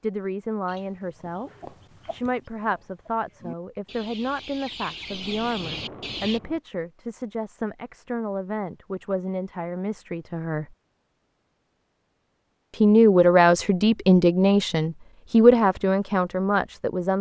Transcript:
Did the reason lie in herself? She might perhaps have thought so if there had not been the facts of the armor and the picture to suggest some external event which was an entire mystery to her. He knew would arouse her deep indignation. He would have to encounter much that was